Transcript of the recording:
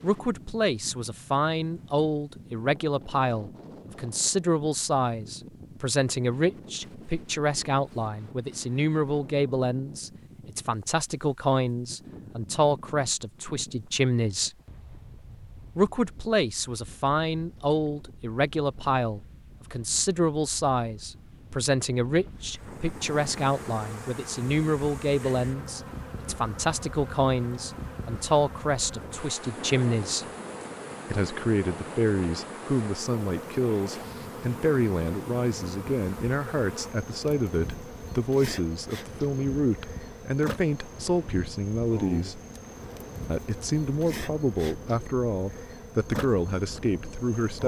Rookwood Place was a fine, old, irregular pile of considerable size, presenting a rich, picturesque outline with its innumerable gable ends, its fantastical coigns, and tall crest of twisted chimneys. Rookwood Place was a fine, old, irregular pile of considerable size, presenting a rich, picturesque outline with its innumerable gable ends, its fantastical coigns, and tall crest of twisted chimneys. It has created the fairies whom the sunlight kills, and fairyland rises again in our hearts at the sight of it, the voices of the filmy root, and their faint, soul-piercing melodies. It seemed more probable, after all, that the girl had escaped through her